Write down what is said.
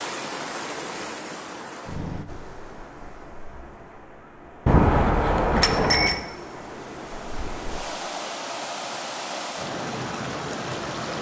(no speech)